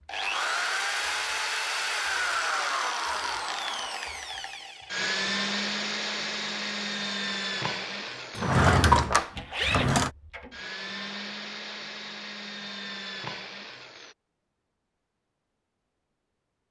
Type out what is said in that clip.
(no speech)